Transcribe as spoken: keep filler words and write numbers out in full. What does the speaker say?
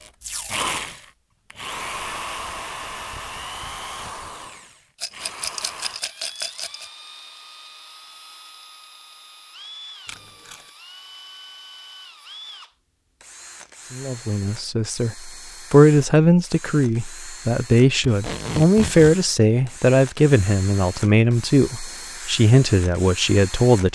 Loveliness, sister, for it is heaven's decree that they should. Only fair to say that I've given him an ultimatum too. She hinted at what she had told the